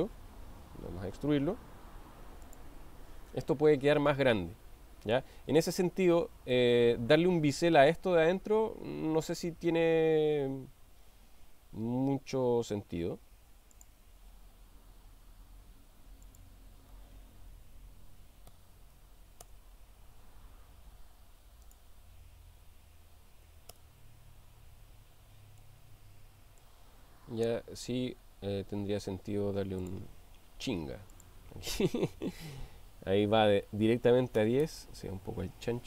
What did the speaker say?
Vamos a extruirlo. Esto puede quedar más grande, ¿ya? En ese sentido, darle un bisel a esto de adentro, no sé si tiene mucho sentido. Ya sí tendría sentido darle un chinga. Ahí va directamente a 10, o sea, un poco el chancho.